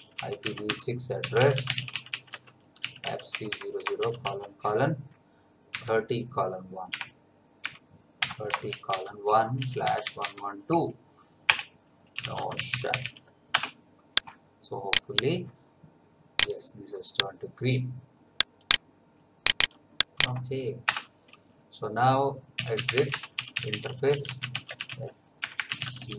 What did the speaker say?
IPv6 address fc00:30:1/112. Oh shit. So hopefully, yes, this has turned to green. Okay. So now exit interface.